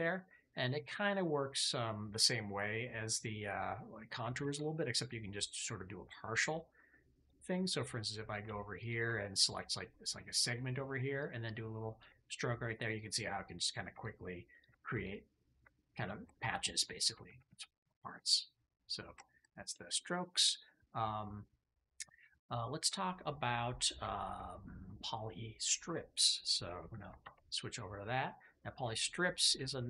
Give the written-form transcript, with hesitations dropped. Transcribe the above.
there. And it kind of works the same way as the contours a little bit, except you can just sort of do a partial thing. So for instance, if I go over here and select it's like a segment over here and then do a little stroke right there, you can see how I can just kind of quickly create kind of patches, basically, parts. So that's the strokes. Let's talk about poly strips. So I'm going to switch over to that. Now, poly strips is a